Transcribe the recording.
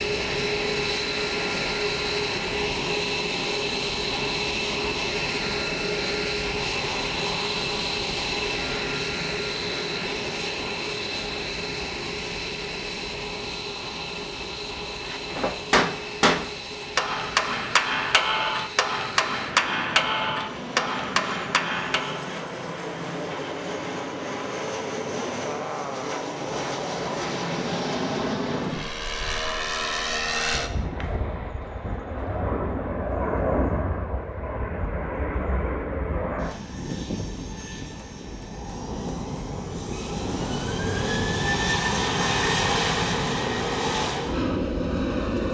(no speech)